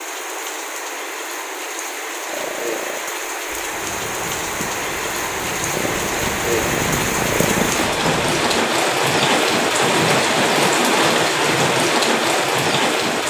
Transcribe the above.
(no speech)